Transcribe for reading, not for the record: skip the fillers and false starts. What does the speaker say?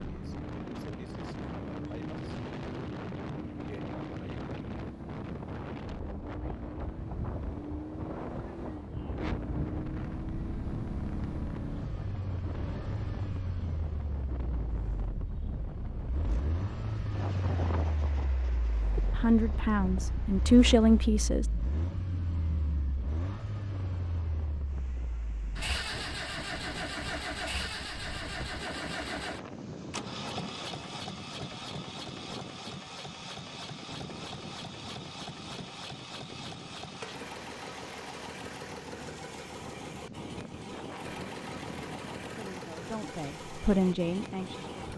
£100 in 2 shilling pieces. Don't they? Put in Jane anxiously.